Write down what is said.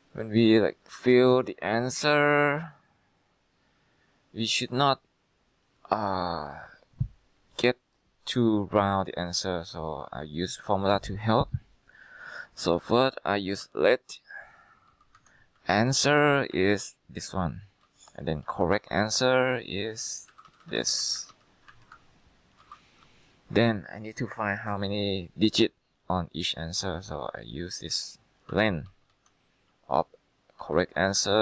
when we like fill the answer, we should not get to round the answer, so I use formula to help. So first I use let answer is this one, and then correct answer is this. Then I need to find how many digits on each answer, so I use this length of correct answer